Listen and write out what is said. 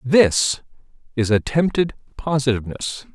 This is attempted positiveness.